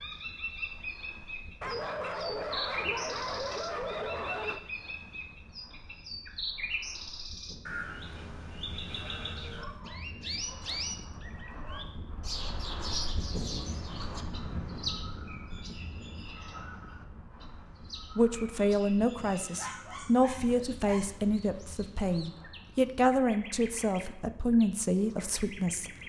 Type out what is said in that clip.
Which would fail in no crisis, nor fear to face any depths of pain, yet gathering to itself a poignancy of sweetness